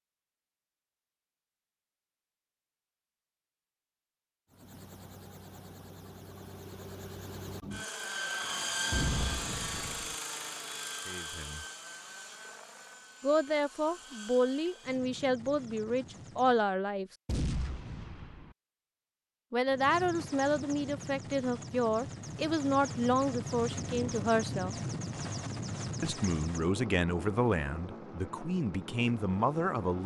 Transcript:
Go therefore boldly, and we shall both be rich all our lives. Whether that or the smell of the meat affected her cure, it was not long before she came to herself. The moon rose again over the land. The queen became the mother of a